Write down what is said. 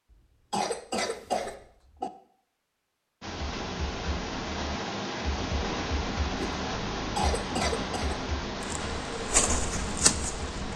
(no speech)